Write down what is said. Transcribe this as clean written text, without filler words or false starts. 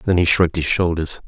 Then he shrugged his shoulders.